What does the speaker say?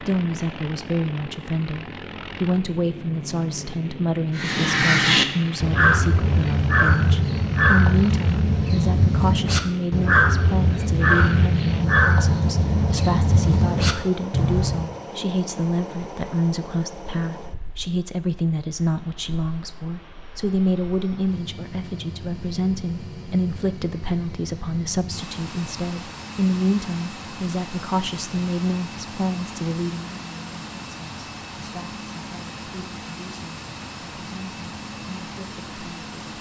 Don Giuseppe was very much offended. He went away from the Czar's tent muttering his displeasure and resolving secretly on revenge. In the meantime, Mazeppa cautiously made known his plans to the leading men among the Cossacks, as fast as he thought it prudent to do so. "She hates the leveret that runs across the path. She hates everything that is not what she longs for." So they made a wooden image or effigy to represent him, and inflicted the penalties upon the substitute instead. In the meantime, Mazeppa cautiously made known his plans to the leading men among the Cossacks, as fast as he thought it prudent to do so, representing and inflicted the penalties upon